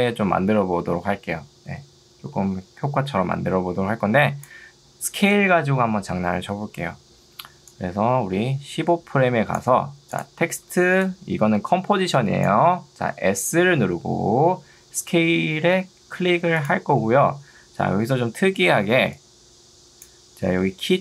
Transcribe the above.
좀 만들어 보도록 할게요. 네, 조금 효과처럼 만들어 보도록 할 건데 스케일 가지고 한번 장난을 쳐볼게요. 그래서 우리 15프레임에 가서 자 텍스트 이거는 컴포지션이에요. 자 S를 누르고 스케일에 클릭을 할 거고요. 자 여기서 좀 특이하게 자 여기 키